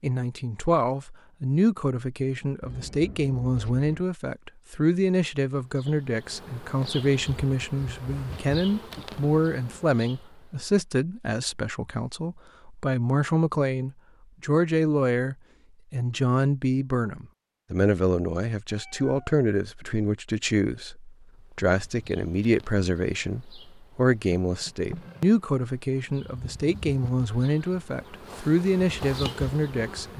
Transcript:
In 1912, a new codification of the state game laws went into effect through the initiative of Governor Dix, and Conservation Commissioners Van Kennan, Moore, and Fleming, assisted, as special counsel, by Marshall McLean, George A. Lawyer, and John B. Burnham. The men of Illinois have just two alternatives between which to choose: drastic and immediate preservation, or a gameless state. New codification of the state game laws went into effect through the initiative of Governor Dix,